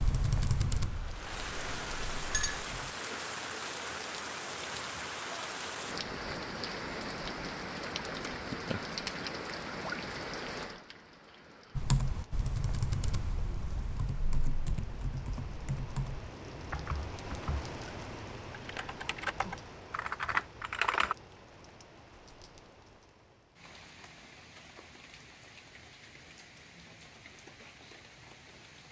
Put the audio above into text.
(no speech)